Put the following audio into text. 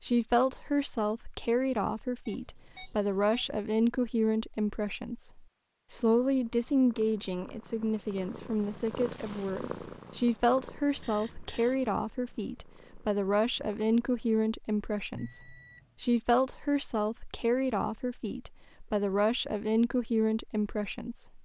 She felt herself carried off her feet by the rush of incoherent impressions, slowly disengaging its significance from the thicket of words. She felt herself carried off her feet by the rush of incoherent impressions. She felt herself carried off her feet by the rush of incoherent impressions.